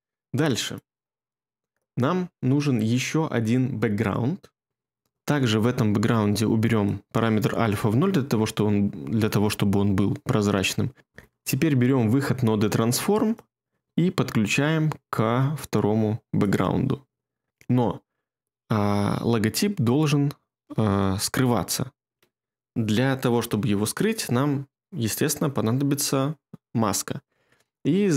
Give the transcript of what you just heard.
Дальше. Нам нужен еще один бэкграунд. Также в этом бэкграунде уберем параметр альфа в 0 для того, чтобы он был прозрачным. Теперь берем выход ноды transform и подключаем ко второму бэкграунду. Но логотип должен скрываться. Для того, чтобы его скрыть, нам, естественно, понадобится маска. И